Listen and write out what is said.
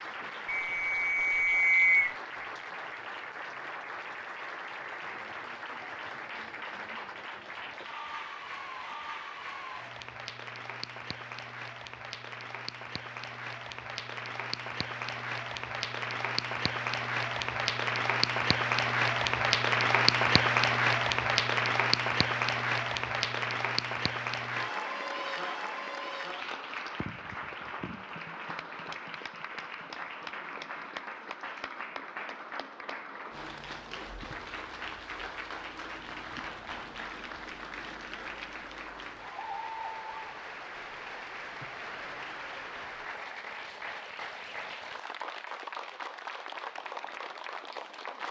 (no speech)